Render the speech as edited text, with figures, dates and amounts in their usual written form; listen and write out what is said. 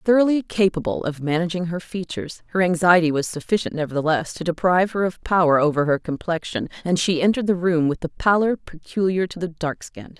Thoroughly capable of managing her features, her anxiety was sufficient nevertheless to deprive her of power over her complexion, and she entered the room with the pallor peculiar to the dark-skinned.